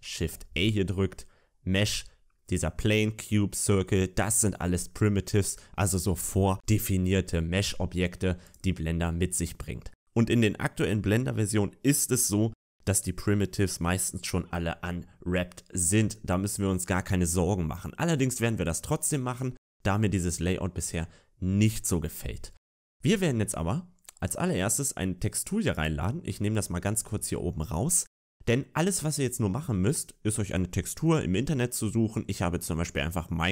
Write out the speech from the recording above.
Shift-A hier drückt, Mesh, dieser Plane, Cube, Circle, das sind alles Primitives, also so vordefinierte Mesh-Objekte, die Blender mit sich bringt. Und in den aktuellen Blender-Versionen ist es so, dass die Primitives meistens schon alle unwrapped sind. Da müssen wir uns gar keine Sorgen machen. Allerdings werden wir das trotzdem machen, da mir dieses Layout bisher nicht so gefällt. Wir werden jetzt aber als allererstes ein Textur hier reinladen. Ich nehme das mal ganz kurz hier oben raus. Denn alles, was ihr jetzt nur machen müsst, ist euch eine Textur im Internet zu suchen. Ich habe zum Beispiel einfach